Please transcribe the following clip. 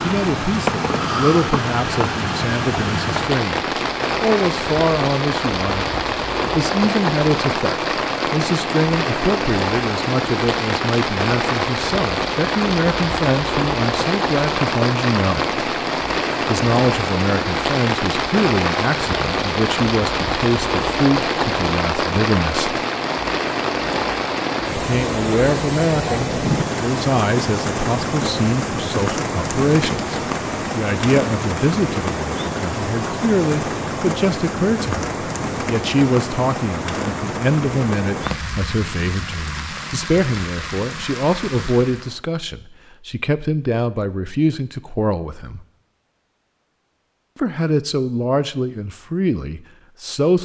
never feasted, little perhaps of enchanted innocent spring, or was far on the shoreline. This even had its effect. Mrs. Stringham appropriated as much of it as might be meant for herself, that the American friends who I'm so glad to find you know. His knowledge of American friends was clearly an accident of which he was to taste the fruit to the last bitterness. Can't beware of American through his eyes as a possible scene for social operations. The idea of a visit to the American country had clearly but just occurred to her, yet she was talking of it at the end of a minute as her favorite journey. To spare him, therefore, she also avoided discussion. She kept him down by refusing to quarrel with him. Never had it so largely and freely, so